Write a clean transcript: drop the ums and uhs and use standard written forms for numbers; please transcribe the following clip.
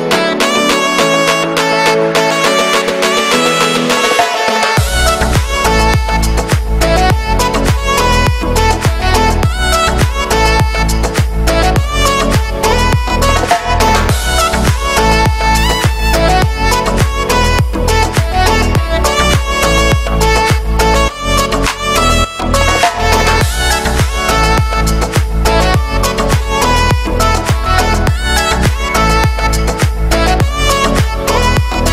(no speech)